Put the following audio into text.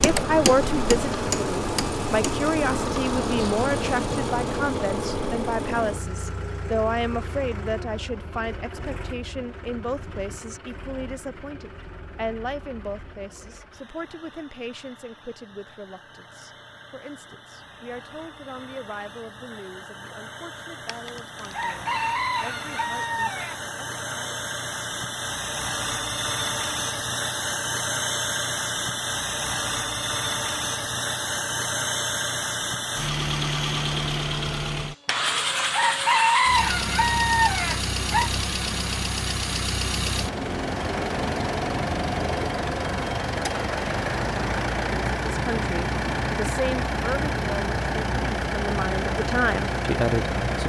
If I were to visit Italy, my curiosity would be more attracted by convents than by palaces, though I am afraid that I should find expectation in both places equally disappointing, and life in both places supported with impatience and quitted with reluctance. For instance, we are told that on the arrival of the news of the unfortunate Battle of Fontenoy, every heart beat. The same fervent one which they breathed from the mind of the time. She added,